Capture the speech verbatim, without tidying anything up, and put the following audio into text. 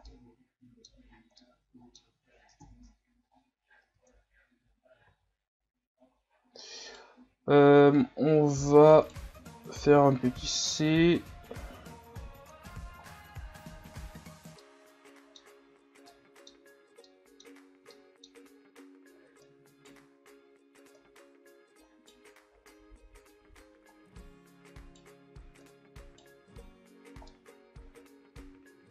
Euh, on va faire un petit C.